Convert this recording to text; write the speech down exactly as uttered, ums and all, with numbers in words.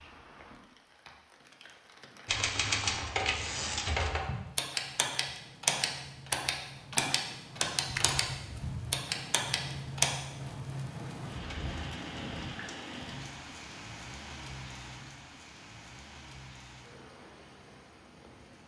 (no speech)